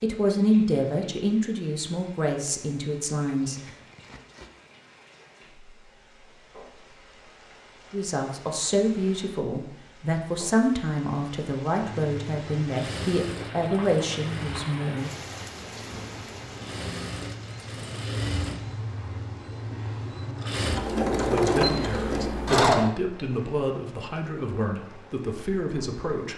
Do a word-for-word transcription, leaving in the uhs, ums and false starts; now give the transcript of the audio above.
It was an endeavour to introduce more grace into its lines. Results are so beautiful that for some time after the right road had been left, the aberration was more. Those many errors that had been dipped in the blood of the Hydra of Vernon, that the fear of his approach